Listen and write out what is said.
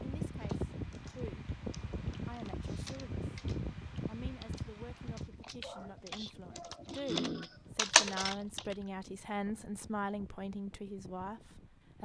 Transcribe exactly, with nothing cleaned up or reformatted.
In this case, who? I am at your service. I mean as to the working of the petition, not the influence. Do, said Fanarin, spreading out his hands and smiling, pointing to his wife.